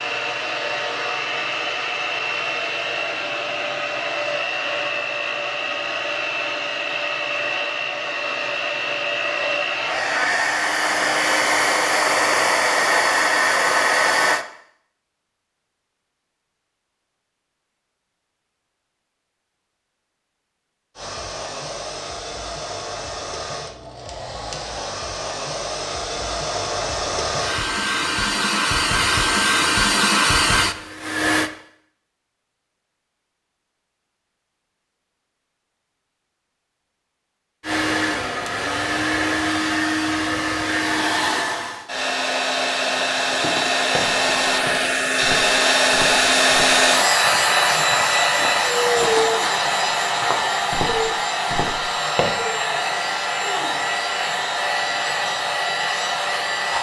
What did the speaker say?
(no speech)